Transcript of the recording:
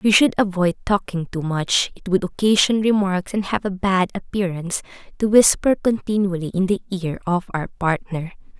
You should avoid talking too much. It would occasion remarks and have a bad appearance to whisper continually in the ear of our partner.